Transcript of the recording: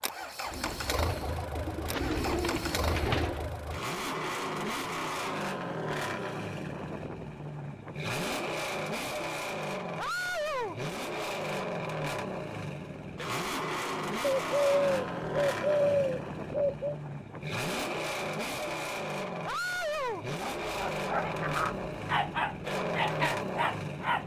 (no speech)